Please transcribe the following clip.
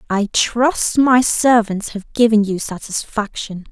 I trust my servants have given you satisfaction.